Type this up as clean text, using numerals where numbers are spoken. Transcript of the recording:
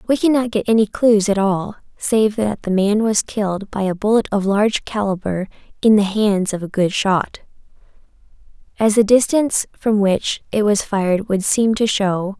We cannot get any clues at all, save that the man was killed by a bullet of large caliber in the hands of a good shot. As the distance from which it was fired would seem to show,